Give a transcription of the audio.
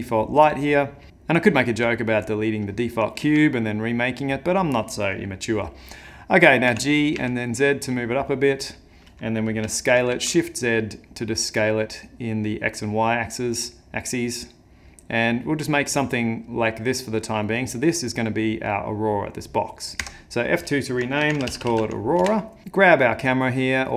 default light here. And I could make a joke about deleting the default cube and then remaking it, but I'm not so immature. Okay, now G and then Z to move it up a bit. And then we're going to scale it, Shift Z to just scale it in the X and Y axes. And we'll just make something like this for the time being. So this is going to be our Aurora, this box. So F2 to rename, let's call it Aurora. Grab our camera here,